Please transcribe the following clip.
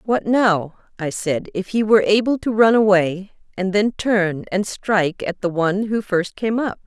"What now," I said, "if he were able to run away and then turn and strike at the one who first came up?"